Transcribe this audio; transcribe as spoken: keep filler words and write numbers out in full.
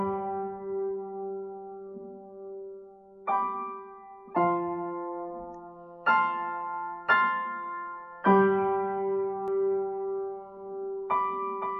(no speech)